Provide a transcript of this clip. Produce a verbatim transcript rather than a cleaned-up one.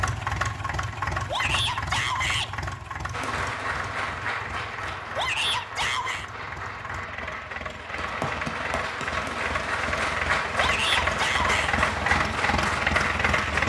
(no speech)